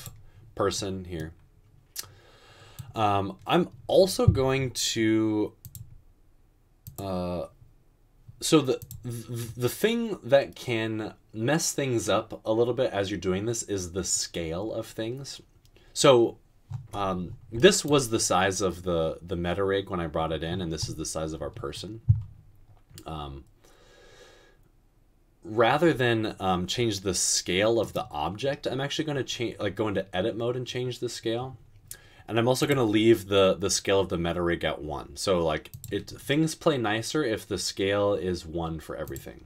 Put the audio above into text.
person here. I'm also going to, so the thing that can mess things up a little bit as you're doing this is the scale of things. So this was the size of the meta rig when I brought it in, and this is the size of our person. Rather than change the scale of the object, I'm actually going to go into edit mode and change the scale. And I'm also going to leave the scale of the meta rig at 1. So like things play nicer if the scale is 1 for everything.